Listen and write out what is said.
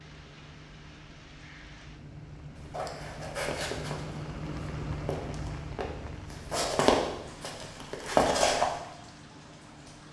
(no speech)